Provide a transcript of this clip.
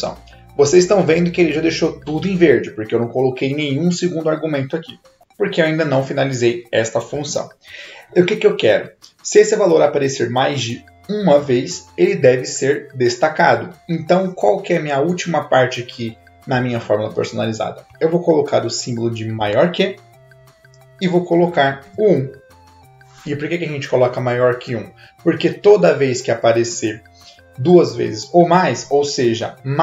Vocês estão vendo que ele já deixou tudo em verde, porque eu não coloquei nenhum segundo argumento aqui, porque eu ainda não finalizei esta função. E o que eu quero? Se esse valor aparecer mais de uma vez, ele deve ser destacado. Então, qual que é a minha última parte aqui na minha fórmula personalizada? Eu vou colocar o símbolo de maior que e vou colocar o 1. E por que a gente coloca maior que 1? Porque toda vez que aparecer 2 vezes ou mais, ou seja,